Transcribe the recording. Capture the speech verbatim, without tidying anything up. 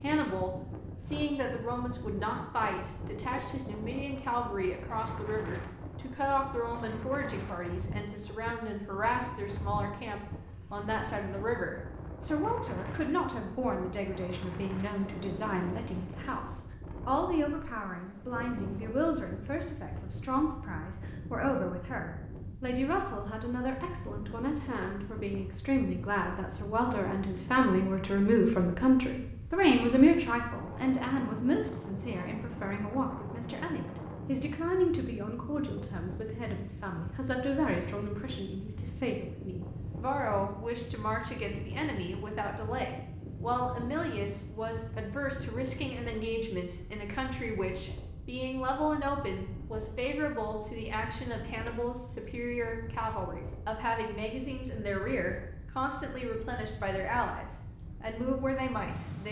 Hannibal, seeing that the Romans would not fight, detached his Numidian cavalry across the river to cut off the Roman foraging parties and to surround and harass their smaller camp on that side of the river. Sir Walter could not have borne the degradation of being known to design letting his house. All the overpowering, blinding, bewildering first effects of strong surprise were over with her. Lady Russell had another excellent one at hand for being extremely glad that Sir Walter and his family were to remove from the country. The rain was a mere trifle, and Anne was most sincere in preferring a walk with Mister Elliot. His declining to be on cordial terms with the head of his family has left a very strong impression in his disfavour with me. Varro wished to march against the enemy without delay, while Emilius was adverse to risking an engagement in a country which, being level and open, was favourable to the action of Hannibal's superior cavalry, of having magazines in their rear, constantly replenished by their allies, and move where they might. They